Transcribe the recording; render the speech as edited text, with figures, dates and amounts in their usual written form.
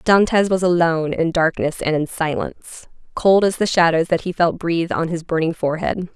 Dantes was alone in darkness and in silence, cold as the shadows that he felt breathe on his burning forehead.